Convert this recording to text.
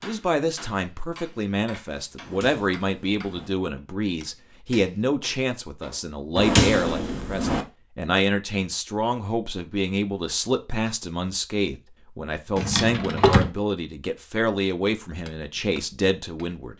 It was by this time perfectly manifest that whatever he might be able to do in a breeze, he had no chance with us in a light air like the present, and I entertained strong hopes of being able to slip past him unscathed, when I felt sanguine of our ability to get fairly away from him in a chase dead to windward.